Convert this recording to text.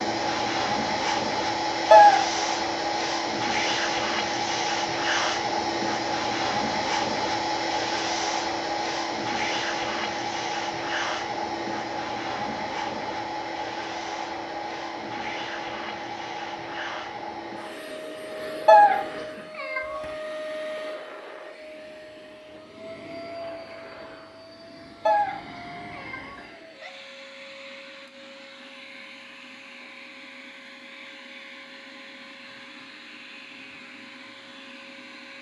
(no speech)